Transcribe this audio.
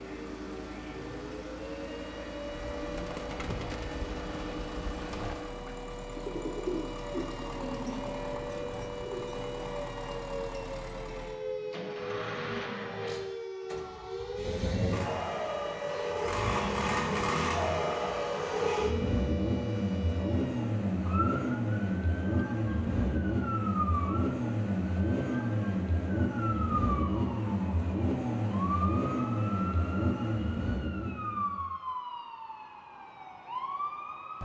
(no speech)